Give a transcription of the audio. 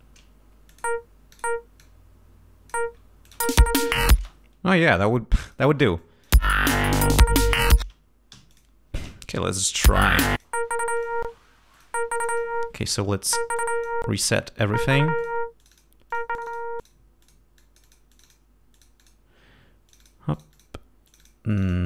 Oh yeah, that would do. Okay, let's just try. Okay, so let's reset everything. Up.